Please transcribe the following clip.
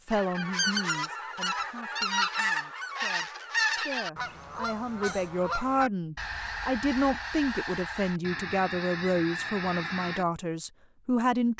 fell on his knees, and clasping his hands, said, "Sir, I humbly beg your pardon. I did not think it would offend you to gather a rose for one of my daughters, who had in